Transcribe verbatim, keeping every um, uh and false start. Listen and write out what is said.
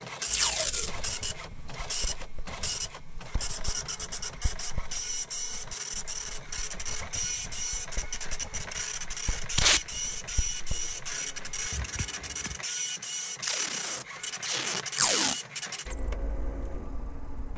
(no speech)